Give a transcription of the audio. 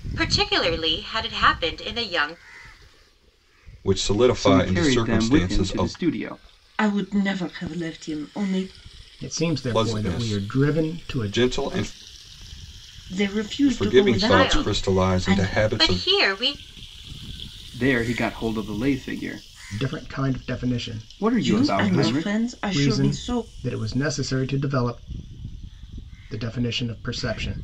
particularly had it happened in a young... which solidified the circumstances of the studio. I would never have left him, only... It seems, therefore, that we are driven to a gentle and they refused forgiving to go thoughts crystallize into habits but of... here we... There he got hold of the lay figure. Different kind of definition. What are you about, Heinrich? Friends are reason so that it was necessary to develop the definition of perception.